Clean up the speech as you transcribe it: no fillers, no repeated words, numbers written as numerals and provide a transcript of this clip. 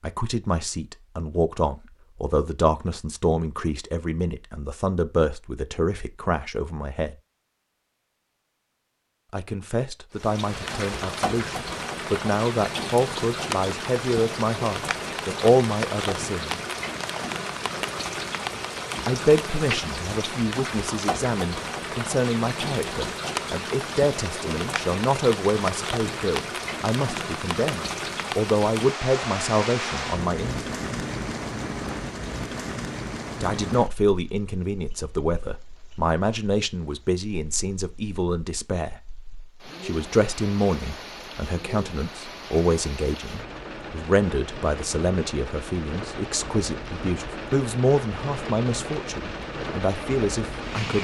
I quitted my seat and walked on, although the darkness and storm increased every minute and the thunder burst with a terrific crash over my head. I confessed that I might obtain absolution, but now that falsehood lies heavier at my heart than all my other sins. I begged permission to have a few witnesses examined concerning my character, and if their testimony shall not overweigh my supposed guilt, I must be condemned, although I would pledge my salvation on my innocence. I did not feel the inconvenience of the weather. My imagination was busy in scenes of evil and despair. She was dressed in mourning, and her countenance, always engaging, was rendered by the solemnity of her feelings exquisitely beautiful. It was more than half my misfortune, and I feel as if I could